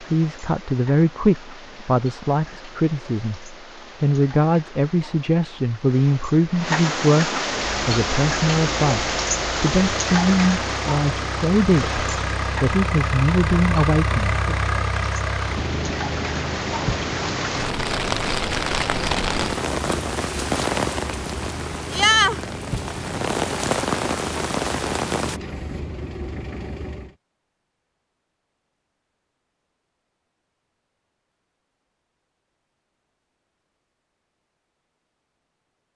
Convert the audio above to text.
he is cut to the very quick by the slightest criticism, and regards every suggestion for the improvement of his work as a personal affront. The best in him lies so deep that it has never been awakened.